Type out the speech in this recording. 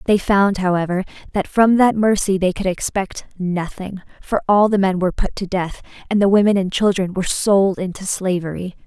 They found, however, that from that mercy they could expect nothing, for all the men were put to death, and the women and children were sold into slavery.